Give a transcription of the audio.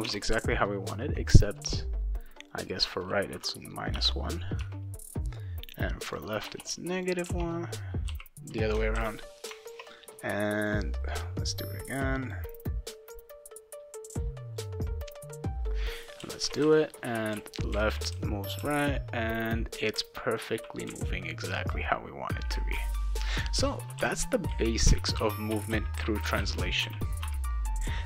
moves exactly how we wanted, except I guess for right it's -1 and for left it's -1, the other way around. And let's do it again. Let's do it, and left moves right, and it's perfectly moving exactly how we want it to be. So that's the basics of movement through translation.